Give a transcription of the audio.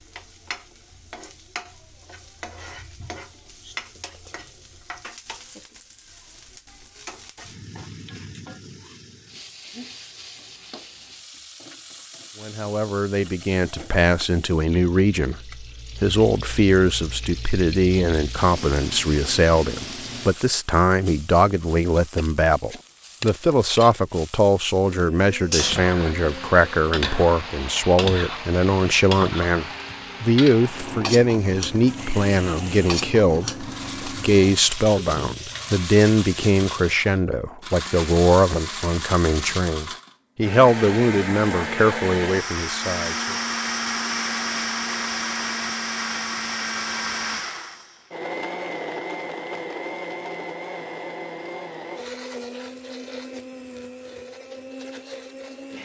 When, however, they began to pass into a new region, his old fears of stupidity and incompetence reassailed him. But this time he doggedly let them babble. The philosophical tall soldier measured a sandwich of cracker and pork and swallowed it in a nonchalant manner. The youth, forgetting his neat plan of getting killed, gazed spellbound. The din became crescendo, like the roar of an oncoming train. He held the wounded member carefully away from his side.